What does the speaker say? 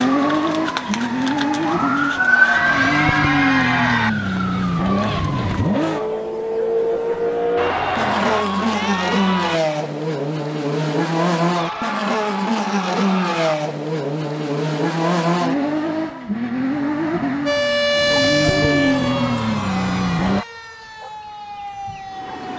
(no speech)